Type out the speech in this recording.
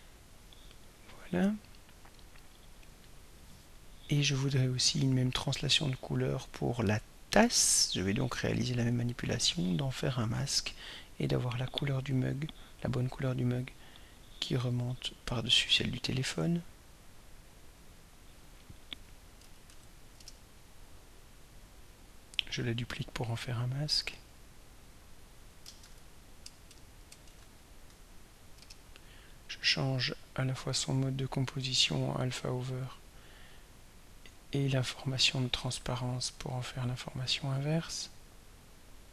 Voilà. Et je voudrais aussi une même translation de couleur pour la tasse. Je vais donc réaliser la même manipulation, d'en faire un masque et d'avoir la couleur du mug, la bonne couleur du mug qui remonte par-dessus celle du téléphone. Je la duplique pour en faire un masque. Je change à la fois son mode de composition en alpha over et l'information de transparence pour en faire l'information inverse.